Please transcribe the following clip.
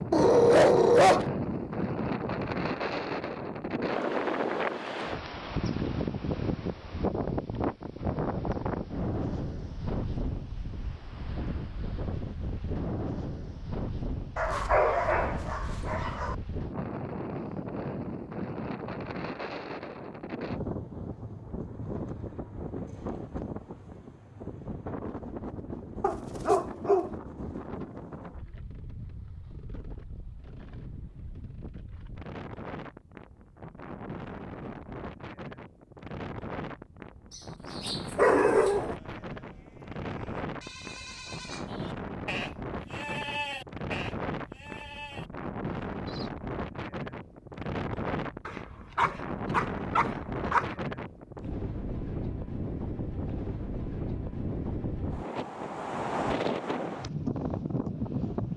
(no speech)